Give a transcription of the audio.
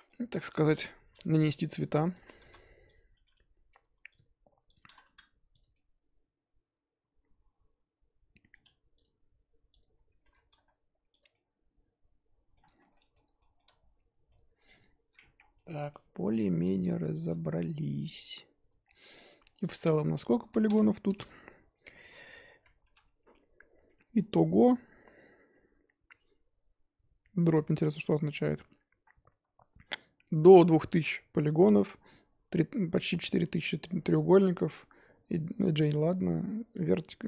так сказать, нанести цвета. Так, более-менее разобрались. И в целом на сколько полигонов тут? Итого. Дробь, интересно, что означает. До 2000 полигонов, почти 4000 треугольников. И Джейн, ладно, вертик.